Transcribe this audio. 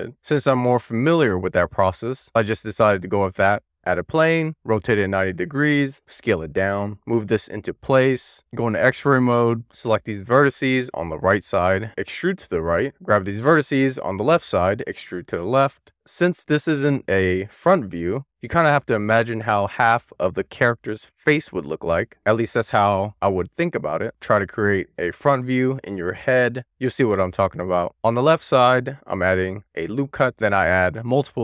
Since I'm more familiar with that process, I just decided to go with that. Add a plane, rotate it 90 degrees, scale it down, move this into place, go into X-ray mode, select these vertices on the right side, extrude to the right, grab these vertices on the left side, extrude to the left. Since this isn't a front view, you kind of have to imagine how half of the character's face would look like. At least that's how I would think about it. Try to create a front view in your head. You'll see what I'm talking about. On the left side, I'm adding a loop cut. Then I add multiple